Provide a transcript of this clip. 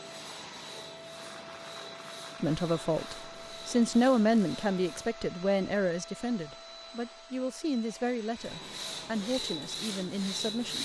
Of a fault, since no amendment can be expected where an error is defended. But you will see in this very letter, and haughtiness even in his submission.